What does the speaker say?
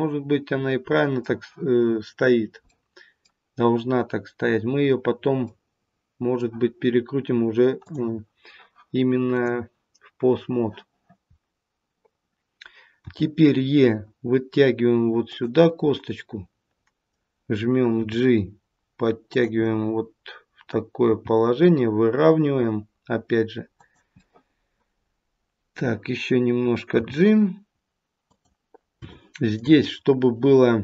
Может быть, она и правильно так стоит. Должна так стоять. Мы ее потом, может быть, перекрутим уже именно в постмод. Теперь Е вытягиваем вот сюда косточку. Жмем G. Подтягиваем вот в такое положение. Выравниваем. Опять же. Так, еще немножко G. Здесь, чтобы было